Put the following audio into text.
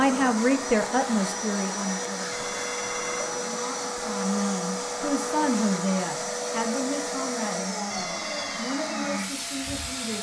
might have wreaked their utmost fury on each other. Amen. Whose son Hosea had been his comrade in honor, one of the most distinguished leaders